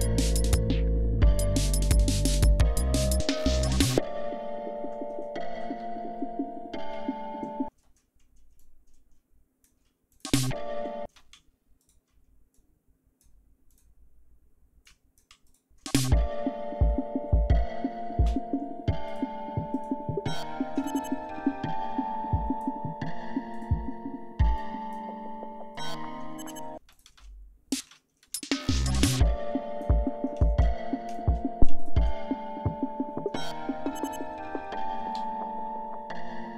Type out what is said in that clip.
(no speech)